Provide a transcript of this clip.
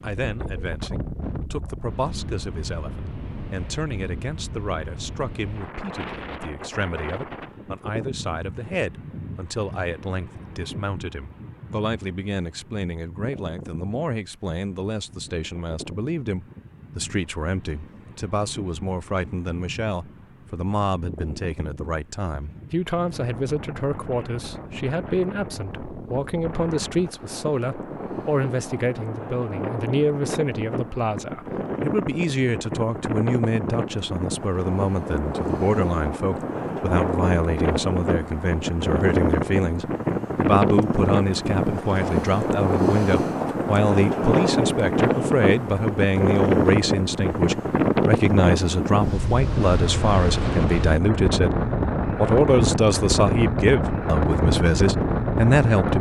I then, advancing, took the proboscis of his elephant, and turning it against the rider, struck him repeatedly with the extremity of it on either side of the head, until I at length dismounted him. Golightly began explaining at great length, and the more he explained, the less the station master believed him. The streets were empty. Tibasu was more frightened than Michel, for the mob had been taken at the right time. Few times I had visited her quarters, she had been absent, walking upon the streets with Sola, or investigating the building in the near vicinity of the plaza. It would be easier to talk to a new-made duchess on the spur of the moment than to the borderline folk, without violating some of their conventions or hurting their feelings. Babu put on his cap and quietly dropped out of the window, while the police inspector, afraid but obeying the old race instinct which recognizes a drop of white blood as far as it can be diluted, said, "What orders does the Sahib give?" with Miss Vezis, and that helped